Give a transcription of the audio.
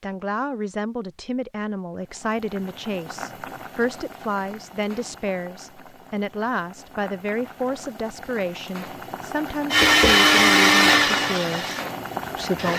Danglars resembled a timid animal excited in the chase. First it flies, then despairs, and at last, by the very force of desperation, sometimes succeeds in eluding its pursuers. C'est un